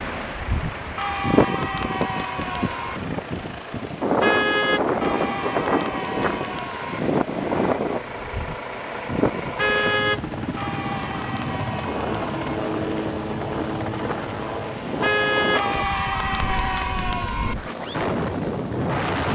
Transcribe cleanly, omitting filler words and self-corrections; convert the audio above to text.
(no speech)